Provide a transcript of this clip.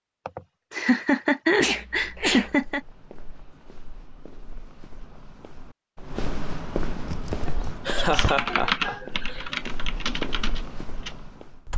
(no speech)